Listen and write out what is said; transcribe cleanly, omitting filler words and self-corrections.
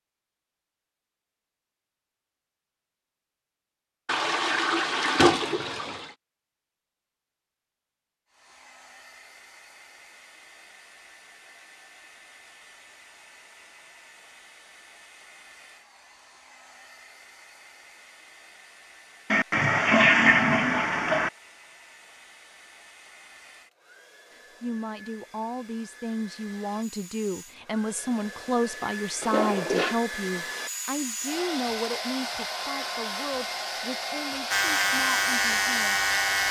You might do all these things you long to do, and with someone close by your side to help you. I do know what it means to fight the world with only 2 small empty hands.